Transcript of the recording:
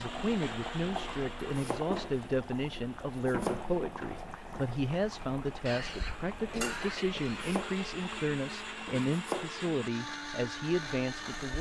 acquainted with no strict and exhaustive definition of lyrical poetry, but he has found the task of practical decision increase in clearness and in facility as he advanced with the